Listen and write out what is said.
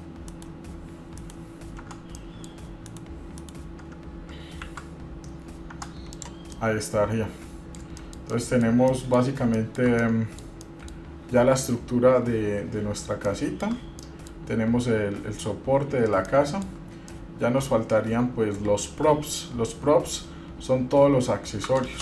Ahí está ya. Entonces tenemos básicamente ya la estructura de nuestra casita. Tenemos el soporte de la casa. Ya nos faltarían pues los props. Los props son todos los accesorios.